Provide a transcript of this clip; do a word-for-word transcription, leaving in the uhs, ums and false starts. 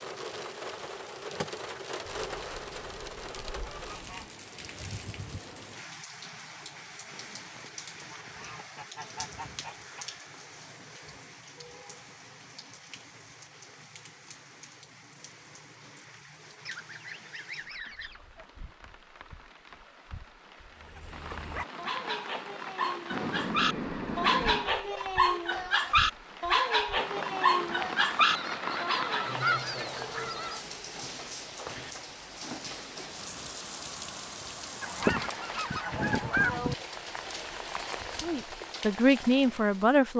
The Greek name for a butterfly.